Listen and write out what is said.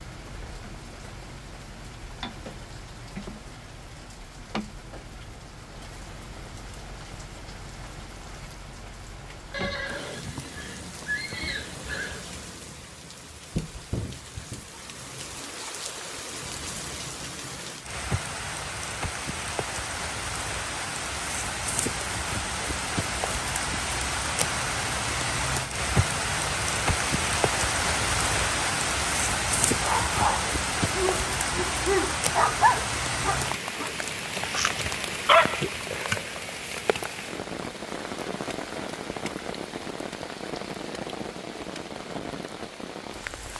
(no speech)